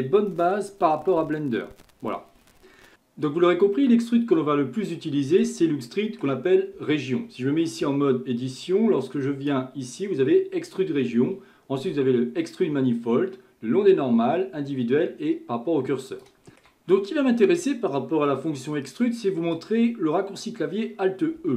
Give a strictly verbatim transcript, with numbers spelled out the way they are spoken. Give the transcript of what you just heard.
bonnes bases par rapport à Blender. Voilà. Donc vous l'aurez compris, l'extrude que l'on va le plus utiliser, c'est l'extrude qu'on appelle région. Si je me mets ici en mode édition, lorsque je viens ici, vous avez extrude région. Ensuite, vous avez le extrude manifold, le long des normales, individuel et par rapport au curseur. Donc, ce qui va m'intéresser par rapport à la fonction extrude, c'est vous montrer le raccourci clavier alt E.